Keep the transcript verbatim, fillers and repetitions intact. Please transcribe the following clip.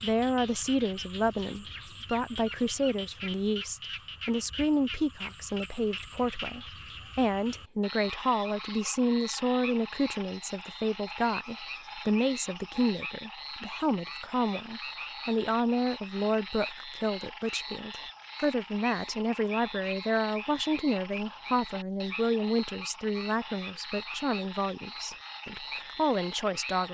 There are the cedars of Lebanon, brought by crusaders from the east, and the screaming peacocks in the paved courtway; and in the great hall are to be seen the sword and accoutrements of the fabled Guy, the mace of the Kingmaker, the helmet of Cromwell, and the armor of Lord Brooke killed at Lichfield. Further than that, in every library there are Washington Irving, Hawthorne, and William Winter's three lachrymose but charming volumes, all in choice doggerel.